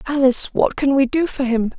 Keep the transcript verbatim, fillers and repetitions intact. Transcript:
Alice, what can we do for him?